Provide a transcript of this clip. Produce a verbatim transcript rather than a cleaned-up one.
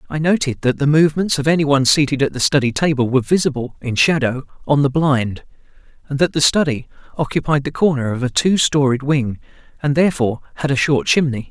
I noted that the movements of anyone seated at the study table were visible, in shadow, on the blind, and that the study occupied the corner of a two-storied wing and therefore had a short chimney.